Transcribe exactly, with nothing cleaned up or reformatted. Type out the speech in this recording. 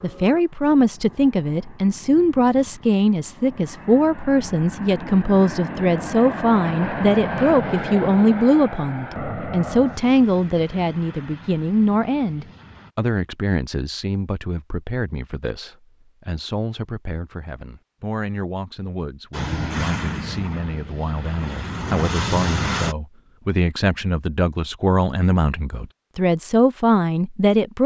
The fairy promised to think of it, and soon brought a skein as thick as four persons, yet composed of thread so fine that it broke if you only blew upon it, and so tangled that it had neither beginning nor end. Other experiences seem but to have prepared me for this, as souls are prepared for heaven. Or in your walks in the woods, where you are likely to see many of the wild animals, however far you can go, with the exception of the Douglas squirrel and the mountain goat. Thread so fine that it broke